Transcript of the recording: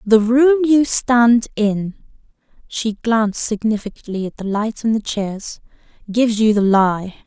The room you stand in, she glanced significantly at the lights and the chairs, gives you the lie.